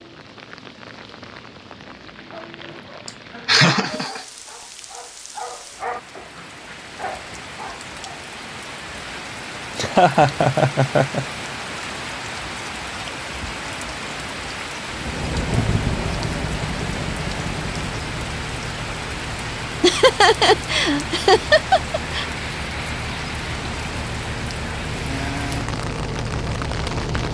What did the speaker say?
(no speech)